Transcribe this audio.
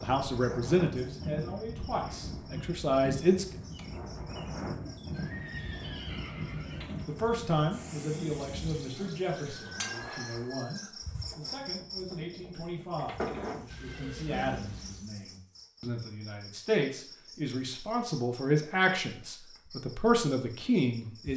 The House of Representatives has only twice exercised its. The first time was at the election of Mr. Jefferson in 1801. The second was in 1825, when Mr. Quincy Adams was named. The President of the United States is responsible for his actions, but the person of the king is